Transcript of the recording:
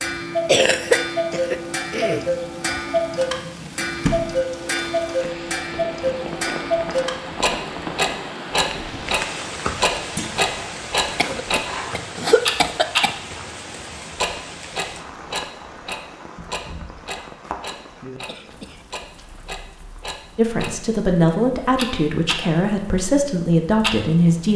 Difference to the benevolent attitude which Kara had persistently adopted in his dealings.